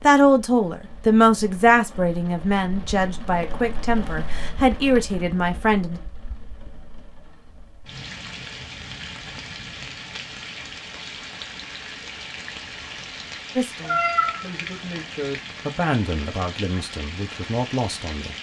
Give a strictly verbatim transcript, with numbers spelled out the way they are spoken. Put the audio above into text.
That old Toller, the most exasperating of men, judged by a quick temper, had irritated my friend. Bristol. Abandon about Livingston, which was not lost on me.